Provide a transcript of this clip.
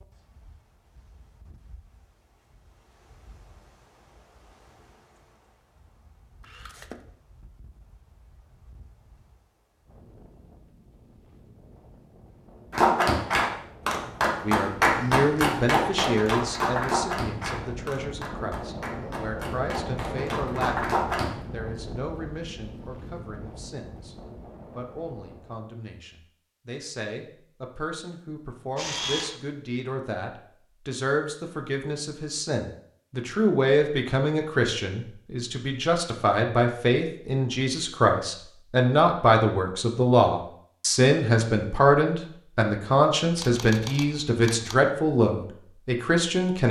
We are merely beneficiaries and recipients of the treasures of Christ. Where Christ and faith are lacking, there is no remission or covering of sins, but only condemnation. They say, a person who performs this good deed or that deserves the forgiveness of his sin. The true way of becoming a Christian is to be justified by faith in Jesus Christ, and not by the works of the law. Sin has been pardoned, and the conscience has been eased of its dreadful load. A Christian can